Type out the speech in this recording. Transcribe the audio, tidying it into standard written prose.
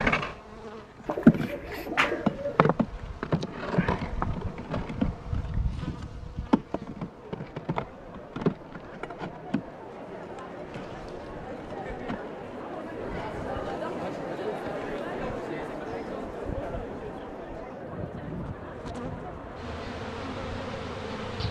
(no speech)